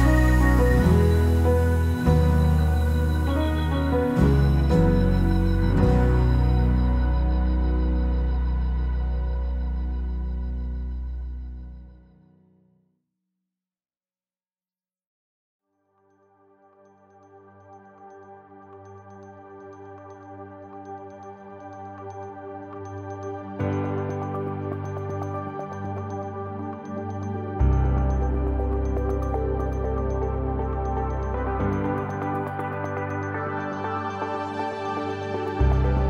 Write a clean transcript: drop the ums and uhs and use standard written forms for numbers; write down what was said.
(no speech)